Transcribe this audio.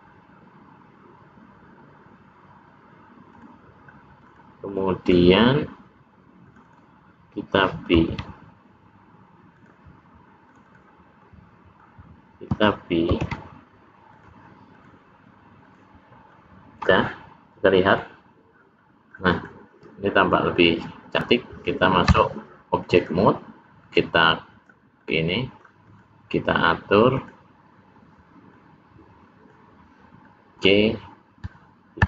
Kemudian kita B. Ya, kita lihat. Nah, ini tampak lebih cantik. Kita masuk object mode, kita ini kita atur Oke,